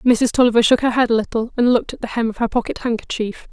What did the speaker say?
Mrs. Tulliver shook her head a little and looked at the hem of her pocket handkerchief.